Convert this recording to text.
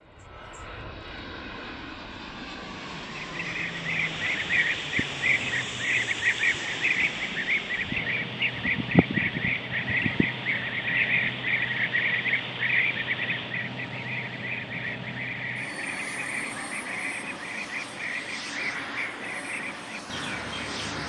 (no speech)